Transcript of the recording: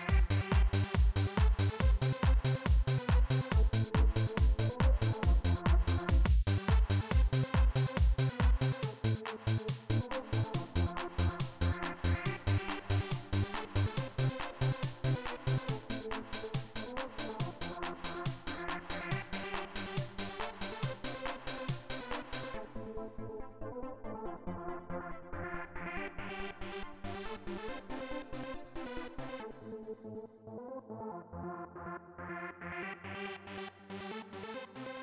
(no speech)